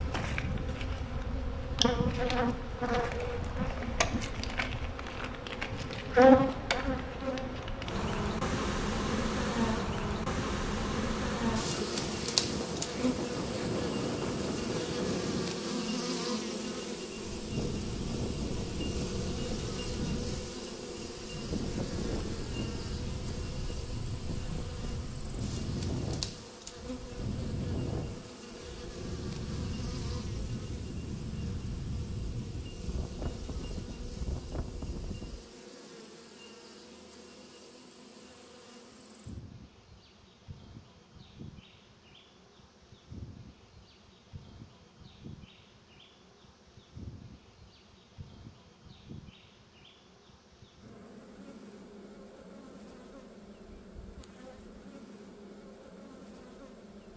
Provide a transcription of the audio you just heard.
(no speech)